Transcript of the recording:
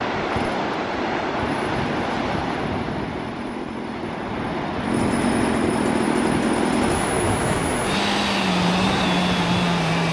(no speech)